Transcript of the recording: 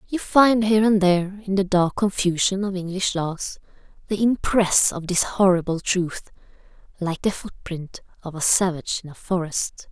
You find here and there, in the dark confusion of English laws, the impress of this horrible truth, like the footprint of a savage in a forest.